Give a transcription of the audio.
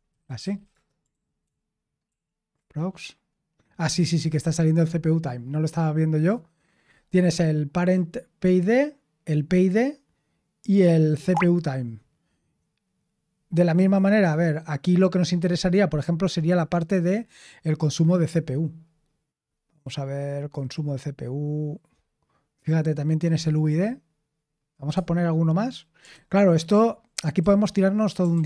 Así. Prox. Ah, sí, que está saliendo el CPU time. No lo estaba viendo yo. Tienes el parent PID, el PID y el CPU time. De la misma manera, a ver, aquí lo que nos interesaría, por ejemplo, sería la parte de el consumo de CPU. Vamos a ver, consumo de CPU. Fíjate, también tienes el UID. Vamos a poner alguno más. Claro, esto, aquí podemos tirarnos todo un día.